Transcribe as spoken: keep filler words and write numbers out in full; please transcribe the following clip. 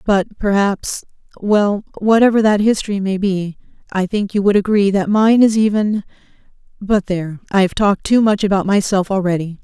But perhaps, well, whatever that history may be, I think you would agree that mine is even... But there, I've talked too much about myself already.